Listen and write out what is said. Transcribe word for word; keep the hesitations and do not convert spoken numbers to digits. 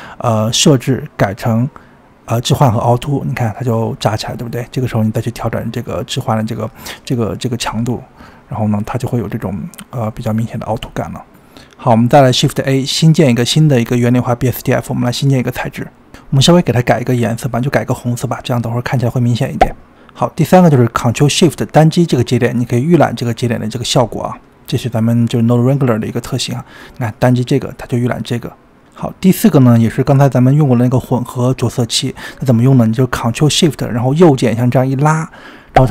呃设置改成呃置换和凹凸，你看它就扎起来，对不对？这个时候你再去调整这个置换的这个这个这个强度，然后呢，它就会有这种呃比较明显的凹凸感了。好，我们再来 Shift A 新建一个新的一个圆领化 B S D F， 我们来新建一个材质，我们稍微给它改一个颜色吧，就改个红色吧，这样等会儿看起来会明显一点。好，第三个就是 Ctrl Shift 单击这个节点，你可以预览这个节点的这个效果啊，这是咱们就是 Node Wrangler 的一个特性啊。你看单击这个，它就预览这个。好，第四个呢，也是刚才咱们用过的那个混合着色器，它怎么用呢？你就 Ctrl Shift， 然后右键像这样一拉，然后